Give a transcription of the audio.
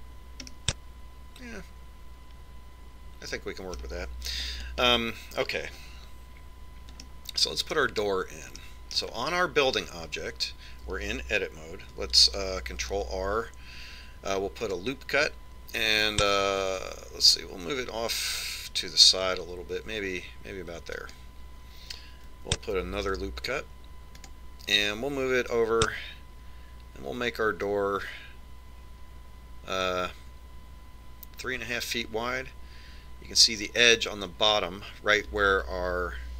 Yeah, I think we can work with that. Okay, so let's put our door in. So on our building object, we're in edit mode. Let's Control R. We'll put a loop cut, and let's see, we'll move it off to the side a little bit, maybe about there. We'll put another loop cut, and we'll move it over, and we'll make our door 3.5 feet wide. You can see the edge on the bottom, right where our